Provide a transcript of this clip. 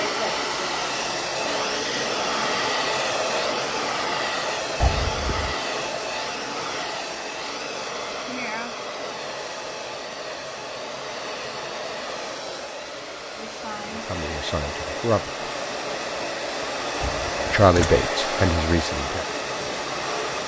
Yeah. Coming assigned to the brother, Charlie Bates, and his recent death.